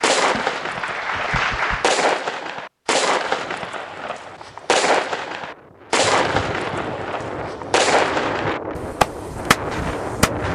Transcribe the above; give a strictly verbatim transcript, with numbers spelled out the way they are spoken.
(no speech)